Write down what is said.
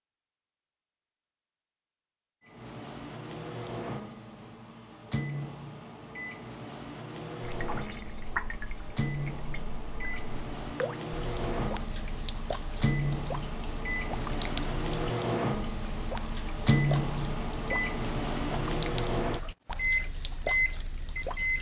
(no speech)